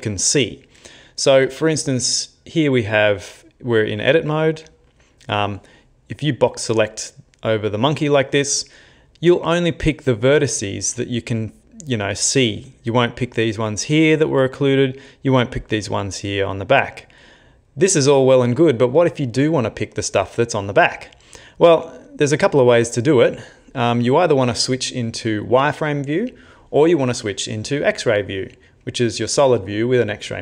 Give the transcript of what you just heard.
can see. So for instance, here we're in edit mode. If you box select over the monkey like this, you'll only pick the vertices that you can, see. You won't pick these ones here that were occluded. You won't pick these ones here on the back. This is all well and good, but what if you do want to pick the stuff that's on the back? Well, there's a couple of ways to do it. You either want to switch into wireframe view, or you want to switch into X-ray view, which is your solid view with an X-ray